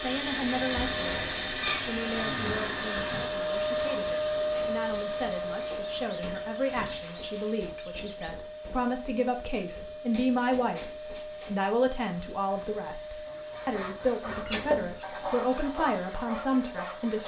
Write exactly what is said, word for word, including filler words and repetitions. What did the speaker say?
Diana had never liked her. The new American girl came and sat by her. She hated her. She not only said as much, but showed in her every action that she believed what she said. "Promise to give up Case, and be my wife, and I will attend to all of the rest." Batteries built with the Confederates were open fire upon Sumter and destroyed.